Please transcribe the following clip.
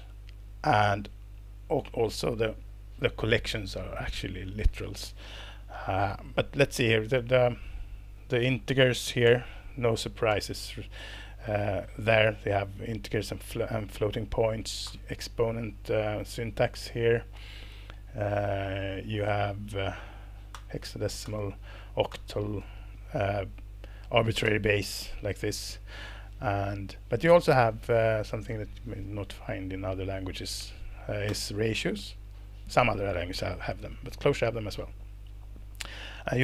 and also the collections are actually literals. But let's see here, the integers here, no surprises. There they have integers and floating points, exponent syntax here. You have hexadecimal, octal, arbitrary base like this, but you also have something that you may not find in other languages, is ratios. Some other languages have them, but Clojure have them as well.